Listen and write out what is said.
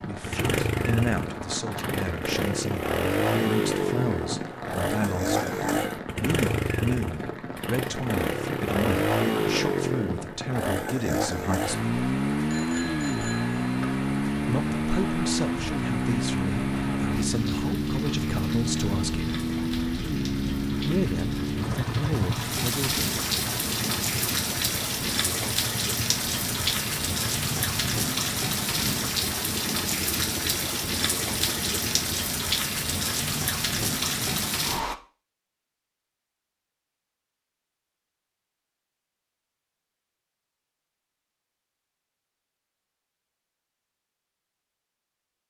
We flit in and out of the salty air, showing some long-rooted flowers ran on sweat. Moonlight, moon, red twilight flickered away, shot through with the terrible giddiness of hyperspeed. Not the Pope himself should have these from me, though he sent the whole College of Cardinals to ask you. Really, I think it all was